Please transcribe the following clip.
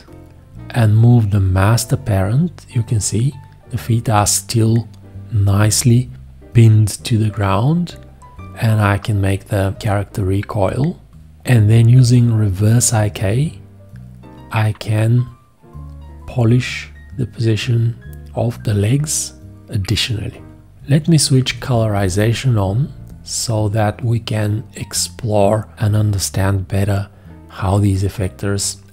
and move the master parent, you can see the feet are still nicely pinned to the ground, and I can make the character recoil. And then using reverse IK, I can polish the position of the legs additionally. Let me switch colorization on so that we can explore and understand better how these effectors